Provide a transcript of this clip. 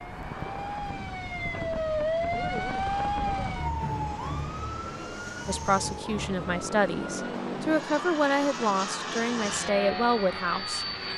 This prosecution of my studies, to recover what I had lost during my stay at Wellwood House,